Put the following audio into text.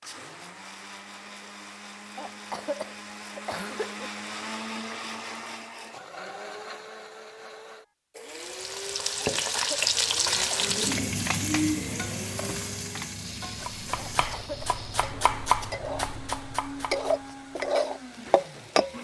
(no speech)